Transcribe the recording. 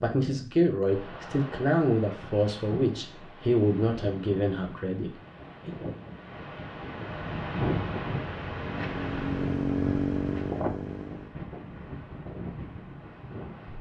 But Mrs. Gilroy still clung with a force for which he would not have given her credit.